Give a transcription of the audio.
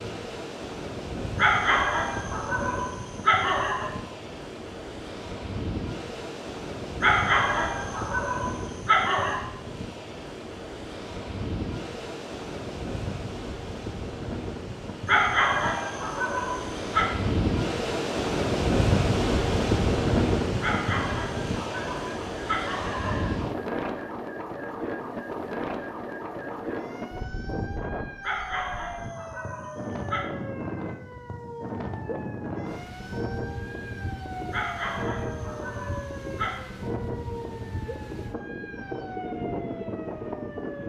(no speech)